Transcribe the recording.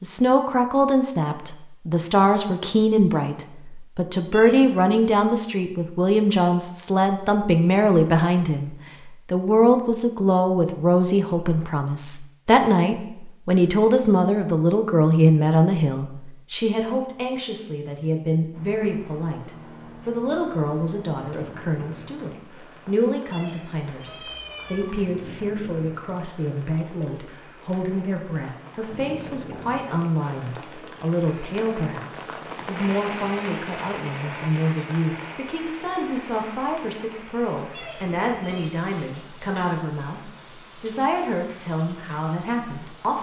The snow crackled and snapped. The stars were keen and bright. But to Bertie, running down the street with William John's sled thumping merrily behind him, the world was aglow with rosy hope and promise. That night, when he told his mother of the little girl he had met on the hill, she had hoped anxiously that he had been very polite, for the little girl was a daughter of Colonel Stewart, newly come to Pinehurst. They peered fearfully across the embankment, holding their breath. Her face was quite unlined, a little pale perhaps, with more finely cut outlines than those of youth. The king's son, who saw 5 or 6 pearls and as many diamonds come out of her mouth, desired her to tell him how it had happened.